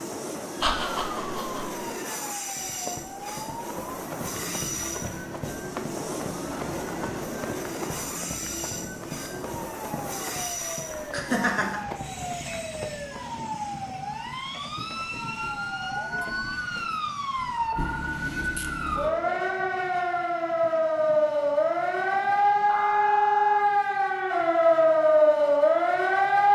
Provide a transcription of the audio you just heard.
(no speech)